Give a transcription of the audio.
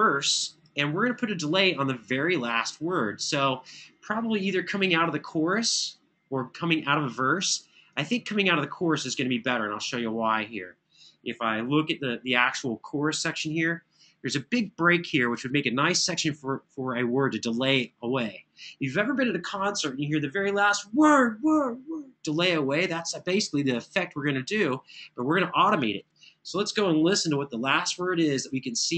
verse, and we're going to put a delay on the very last word. So probably either coming out of the chorus or coming out of a verse. I think coming out of the chorus is going to be better, and I'll show you why here. If I look at the actual chorus section here, there's a big break here, which would make a nice section for a word to delay away. If you've ever been at a concert and you hear the very last word, delay away, that's basically the effect we're going to do, but we're going to automate it. So let's go and listen to what the last word is that we can see